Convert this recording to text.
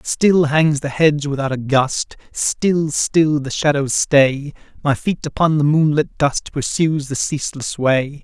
Still hangs the hedge without a gust, still the shadows stay, my feet upon the moonlit dust pursues the ceaseless way.